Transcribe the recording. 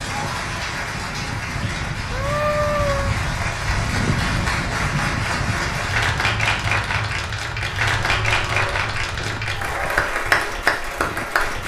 (no speech)